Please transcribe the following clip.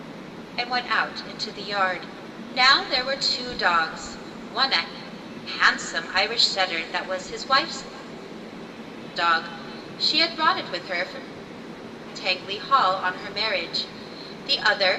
and went out into the yard. Now there were 2 dogs, one a handsome Irish setter that was his wife's dog. She had brought it with her from Tangley Hall on her marriage. The other